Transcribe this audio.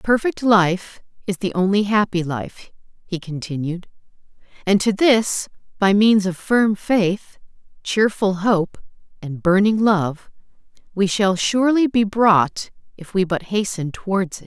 "Perfect life is the only happy life," he continued, "and to this, by means of firm faith, cheerful hope, and burning love, we shall surely be brought if we but hasten towards it."